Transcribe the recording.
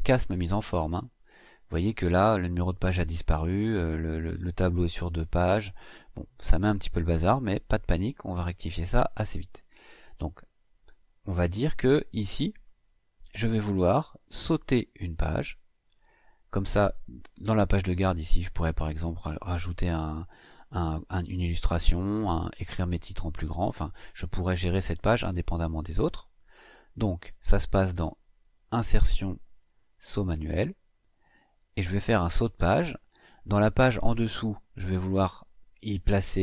casse ma mise en forme, hein. Vous voyez que là, le numéro de page a disparu, le tableau est sur 2 pages. Bon, ça met un petit peu le bazar, mais pas de panique, on va rectifier ça assez vite. Donc, on va dire que ici, je vais vouloir sauter une page. Comme ça, dans la page de garde, ici, je pourrais par exemple rajouter une illustration, écrire mes titres en plus grand. Enfin, je pourrais gérer cette page indépendamment des autres. Donc, ça se passe dans Insertion, saut manuel. Et je vais faire un saut de page. Dans la page en dessous, je vais vouloir y placer